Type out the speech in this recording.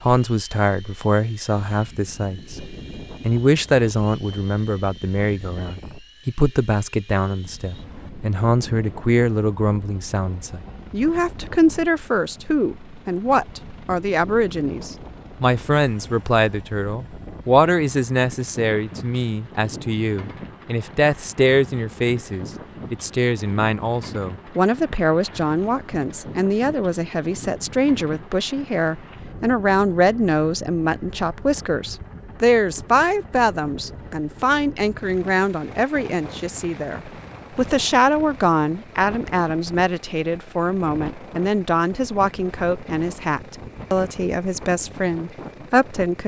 Hans was tired before he saw half the sights, and he wished that his aunt would remember about the merry-go-round. He put the basket down on the step, and Hans heard a queer little grumbling sound inside. You have to consider first who and what are the Aborigines. My friends, replied the turtle, water is as necessary to me as to you, and if death stares in your faces, it stares in mine also. One of the pair was John Watkins, and the other was a heavy-set stranger with bushy hair and a round red nose and mutton-chop whiskers. There's 5 fathoms and fine anchoring ground on every inch you see there. With the shadow were gone, Adam Adams meditated for a moment and then donned his walking coat and his hat. The ability of his best friend, Upton, could